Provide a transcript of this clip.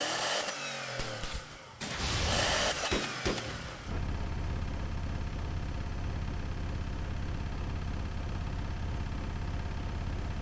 (no speech)